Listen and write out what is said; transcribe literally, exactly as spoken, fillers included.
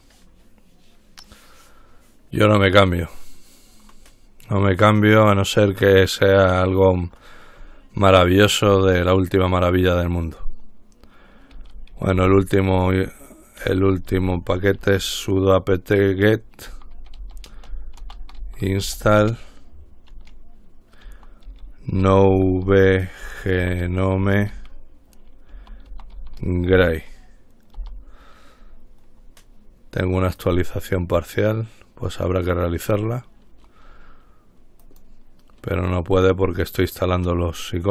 Yo no me cambio. No me cambio a no ser que sea algo maravilloso, de la última maravilla del mundo. Bueno, el último el último paquete es sudo apt get install nove genome gray. Tengo una actualización parcial, pues habrá que realizarla, pero no puede porque estoy instalando los iconos.